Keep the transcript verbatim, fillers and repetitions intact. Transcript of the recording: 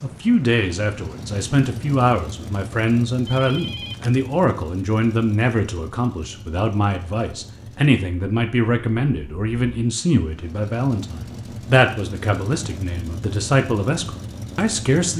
A few days afterwards, I spent a few hours with my friends and Paraline, and the Oracle enjoined them never to accomplish, without my advice, anything that might be recommended or even insinuated by Valentine. That was the Kabbalistic name of the disciple of Escrow. I scarcely